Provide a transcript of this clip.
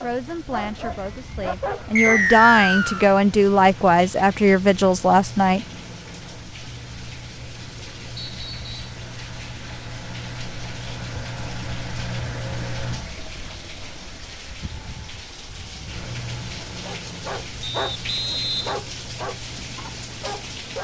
Rose and Blanche are both asleep, and you are dying to go and do likewise after your vigils last night.